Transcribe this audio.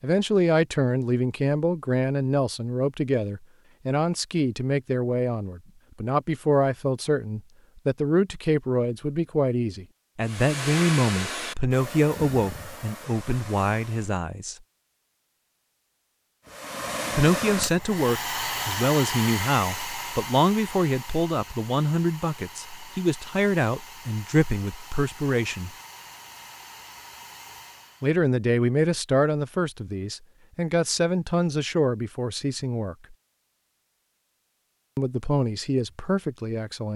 Eventually I turned, leaving Campbell, Gran, and Nelson roped together and on ski to make their way onward, but not before I felt certain that the route to Cape Royds would be quite easy. At that very moment, Pinocchio awoke and opened wide his eyes. Pinocchio set to work as well as he knew how, but long before he had pulled up the 100 buckets, he was tired out and dripping with perspiration. Later in the day, we made a start on the first of these and got 7 tons ashore before ceasing work. With the ponies, he is perfectly excellent.